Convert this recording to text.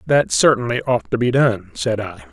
"That certainly ought to be done," said I.